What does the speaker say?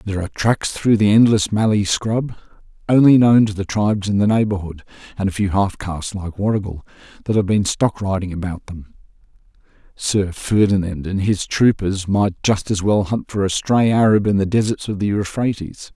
There are tracks through the endless mallee scrub, only known to the tribes in the neighbourhood and a few half-castes like Warrigal that have been stock riding about them. Sir Ferdinand and his troopers might just as well hunt for a stray Arab in the deserts of the Euphrates.